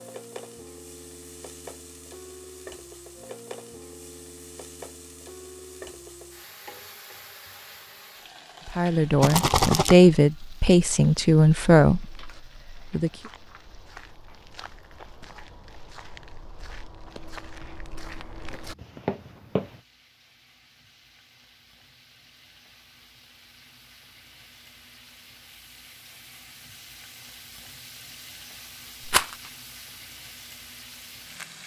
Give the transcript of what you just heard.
Parlor door of David pacing to and fro with a